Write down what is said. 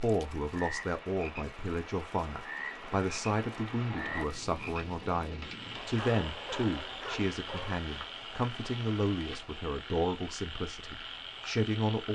poor who have lost their all by pillage or fire, by the side of the wounded who are suffering or dying. To them, too, she is a companion, comforting the lowliest with her adorable simplicity, shedding on all